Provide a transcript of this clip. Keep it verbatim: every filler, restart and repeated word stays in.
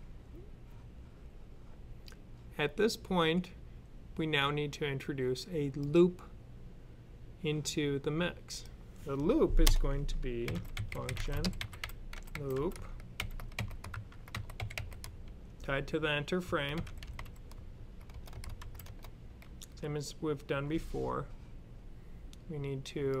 At this point, we now need to introduce a loop into the mix. The loop is going to be function loop tied to the enter frame, same as we've done before. We need to